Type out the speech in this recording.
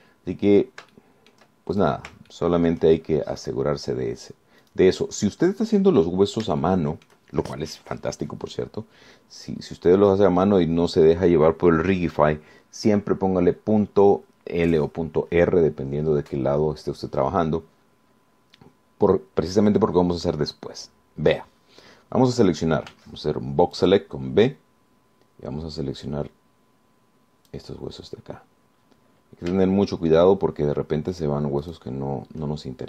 Así que, pues nada, solamente hay que asegurarse de eso. Si usted está haciendo los huesos a mano, lo cual es fantástico, por cierto, si usted los hace a mano y no se deja llevar por el Rigify, siempre póngale punto L o punto R, dependiendo de qué lado esté usted trabajando, precisamente porque vamos a hacer después. Vea, vamos a seleccionar, vamos a hacer un box select con B, y vamos a seleccionar estos huesos de acá. Hay que tener mucho cuidado porque de repente se van huesos que no nos interesan.